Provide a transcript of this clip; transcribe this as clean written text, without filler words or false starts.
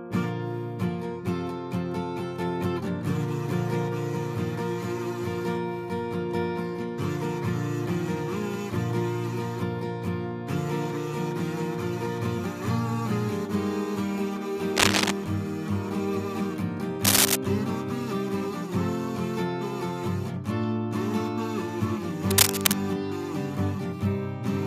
(no speech)